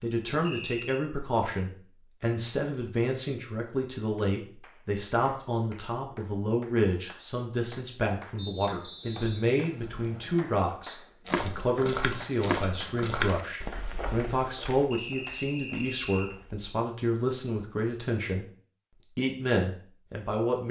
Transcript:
They determined to take every precaution, and instead of advancing directly to the lake they stopped on the top of a low ridge some distance back from the water. It had been made between two rocks, and cleverly concealed by a screen of brush. Running Fox told what he had seen to the eastward, and Spotted Deer listened with great attention. "8 men, and by what